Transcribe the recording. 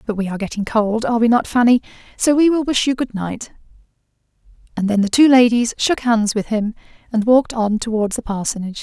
But we are getting cold, are we not, Fanny? So we will wish you good night." And then the two ladies shook hands with him and walked on towards the parsonage.